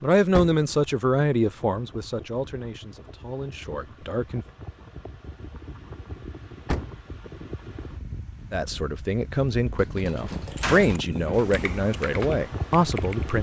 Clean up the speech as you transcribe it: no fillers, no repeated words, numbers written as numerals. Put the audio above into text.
But I have known them in such a variety of forms, with such alternations of tall and short, dark and that sort of thing, it comes in quickly enough. Brains, you know, are recognized right away. Possible to print